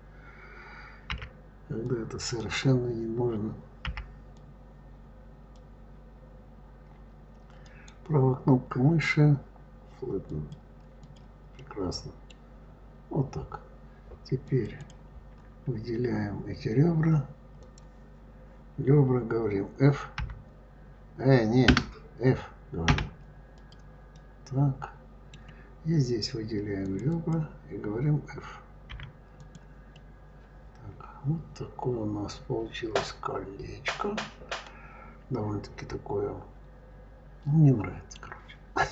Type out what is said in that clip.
когда это совершенно не нужно. Правая кнопка мыши, flatten. Прекрасно. Вот так. Теперь выделяем эти ребра. Ребра говорим F. Нет, F говорим. Так. И здесь выделяем ребра и говорим F. Так, вот такое у нас получилось колечко. Довольно-таки такое. Мне нравится, короче.